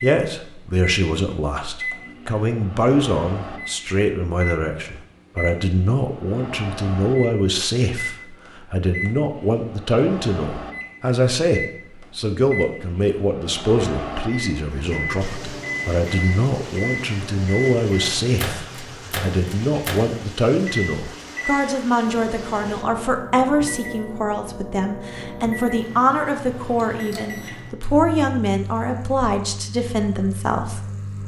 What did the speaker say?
Yet, there she was at last, coming bows on, straight in my direction. But I did not want her to know I was safe. I did not want the town to know. As I say, Sir Gilbert can make what disposal he pleases of his own property. But I did not want her to know I was safe. I did not want the town to know. Guards of Monjour the Cardinal are forever seeking quarrels with them, and for the honour of the corps even, the poor young men are obliged to defend themselves.